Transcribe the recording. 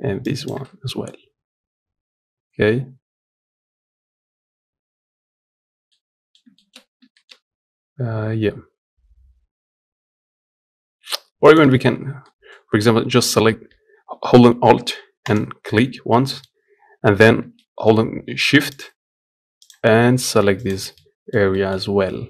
and this one as well. Okay. Yeah. Or even we can, for example, just select, hold on Alt and click once, and then hold on Shift and select this area as well.